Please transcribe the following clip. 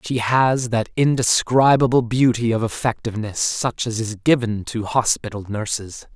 She has that indescribable beauty of effectiveness such as is given to hospital nurses.